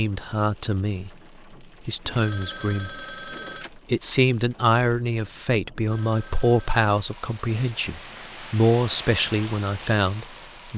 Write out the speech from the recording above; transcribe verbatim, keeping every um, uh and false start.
seemed hard to me. His tone was grim. It seemed an irony of fate beyond my poor powers of comprehension, more especially when I found,